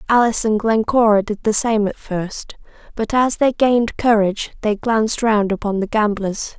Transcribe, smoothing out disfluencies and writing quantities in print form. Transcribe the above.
Alice and Glencora did the same at first, but as they gained courage, they glanced round upon the gamblers.